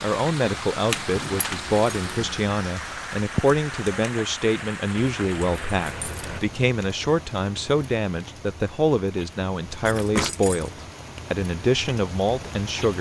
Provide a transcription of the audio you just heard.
our own medical outfit, which was bought in Christiania, and according to the vendor's statement unusually well packed, became in a short time so damaged that the whole of it is now entirely spoiled. Add an addition of malt and sugar